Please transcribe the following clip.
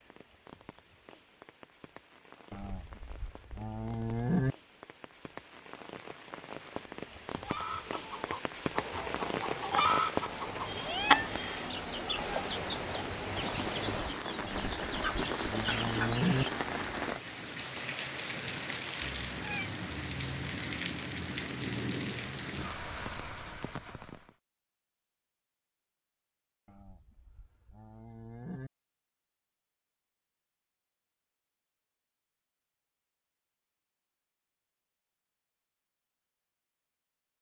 (no speech)